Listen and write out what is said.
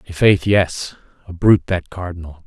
"I' faith, yes, a brute that cardinal.